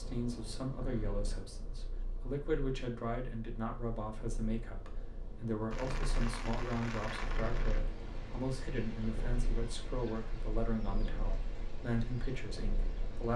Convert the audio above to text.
stains of some other yellow substance, a liquid which had dried and did not rub off as the makeup, and there were also some small round drops of dark red, almost hidden in the fancy red scrollwork of the lettering on the towel. Lantern Pictures, Inc.